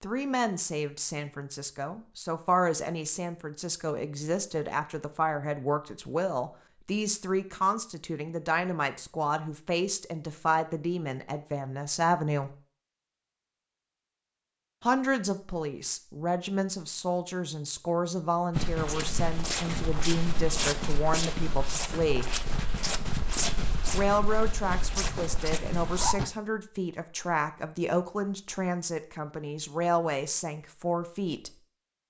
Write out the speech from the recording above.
3 men saved San Francisco. So far as any San Francisco existed after the fire had worked its will, these 3 constituting the dynamite squad who faced and defied the demon at Van Ness Avenue. Hundreds of police, regiments of soldiers, and scores of volunteers were sent into the doomed district to warn the people to flee. Railroad tracks were twisted, and over 600 feet of track of the Oakland Transit Company's railway sank 4 feet.